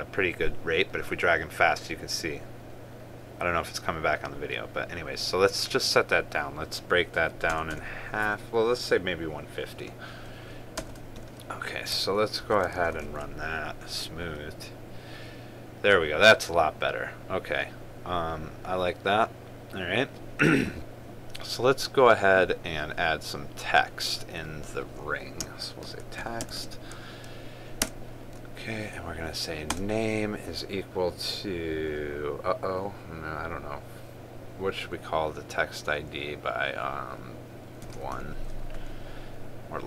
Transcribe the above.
a pretty good rate, but if we drag him fast, you can see. I don't know if it's coming back on the video, but anyways, so let's just set that down. Let's break that down in half. Well, let's say maybe 150. Okay, so let's go ahead and run that smooth. There we go. That's a lot better. Okay, I like that. All right. So let's go ahead and add some text in the ring. So we'll say text. Okay, and we're going to say name is equal to, no, I don't know. What should we call the text ID by 1? Or